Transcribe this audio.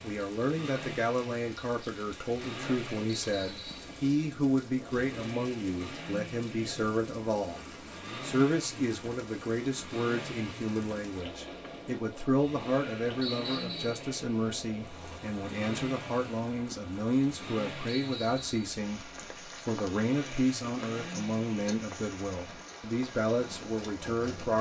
We are learning that the Galilean carpenter told the truth when he said, "He who would be great among you, let him be servant of all." Service is one of the greatest words in human language. It would thrill the heart of every lover of justice and mercy, and would answer the heart longings of millions who have prayed without ceasing for the reign of peace on earth among men of goodwill. These ballots were returned